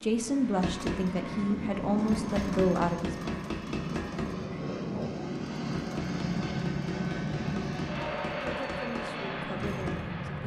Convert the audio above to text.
Jason blushed to think that he had almost let go out of his book.